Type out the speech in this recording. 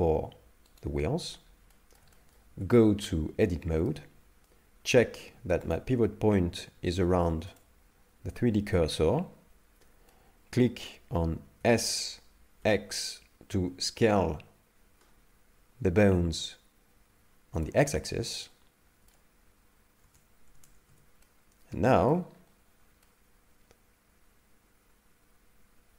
for the wheels, go to edit mode, check that my pivot point is around the 3D cursor, click on SX to scale the bones on the x-axis, and now